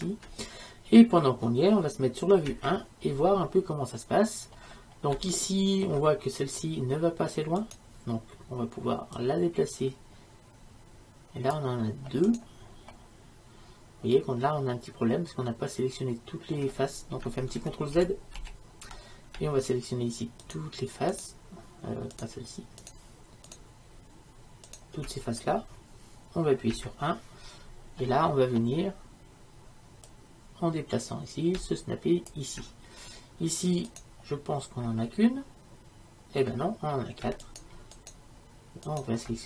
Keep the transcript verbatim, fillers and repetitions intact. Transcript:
Et pendant qu'on y est, on va se mettre sur la vue un et voir un peu comment ça se passe. Donc ici, on voit que celle-ci ne va pas assez loin. Donc on va pouvoir la déplacer. Et là, on en a deux. Vous voyez qu'on là, on a un petit problème parce qu'on n'a pas sélectionné toutes les faces. Donc on fait un petit contrôle Z. Et on va sélectionner ici toutes les faces. Euh, pas celle-ci. Toutes ces faces-là. On va appuyer sur un. Et là, on va venir en déplaçant ici, se snapper ici. Ici, je pense qu'on en a qu'une. Et ben non, on en a quatre. Donc on va sélectionner